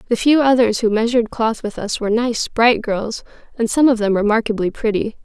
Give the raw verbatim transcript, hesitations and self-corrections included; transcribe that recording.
The few others who measured cloth with us were nice, bright girls, and some of them remarkably pretty.